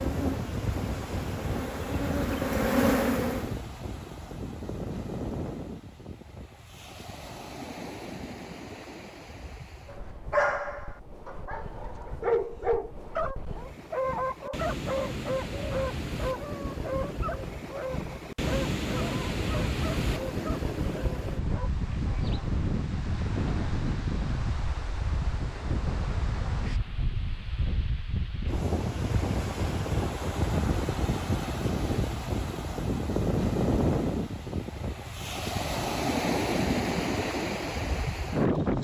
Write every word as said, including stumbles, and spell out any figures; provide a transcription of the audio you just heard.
(no speech)